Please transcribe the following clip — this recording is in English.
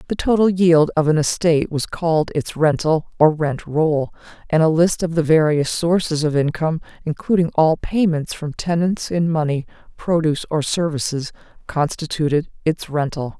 The total yield of an estate was called its rental or rent roll, and a list of the various sources of income, including all payments from tenants in money, produce, or services, constituted its rental.